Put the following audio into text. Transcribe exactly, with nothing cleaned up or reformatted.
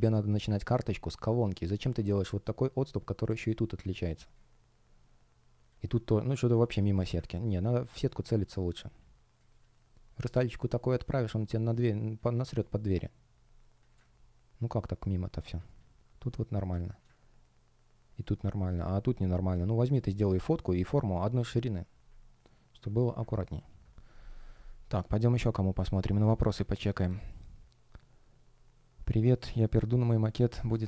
Тебе надо начинать карточку с колонки. Зачем ты делаешь вот такой отступ, который еще и тут отличается? И тут то, ну что-то вообще мимо сетки. Не, надо в сетку целиться лучше. Росталечку такой отправишь, он тебе на дверь, насрет под двери. Ну как так мимо-то все? Тут вот нормально. И тут нормально, а тут ненормально. Ну возьми ты сделай фотку и форму одной ширины, чтобы было аккуратней. Так, пойдем еще кому посмотрим, на вопросы почекаем. Привет, я перду на мой макет, будет